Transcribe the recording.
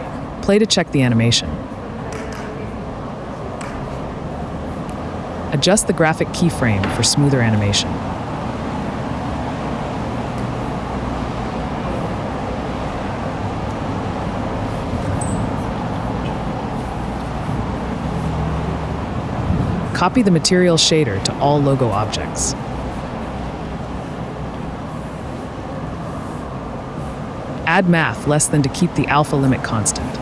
Play to check the animation. Adjust the graphic keyframe for smoother animation. Copy the material shader to all logo objects. Add math less than to keep the alpha limit constant.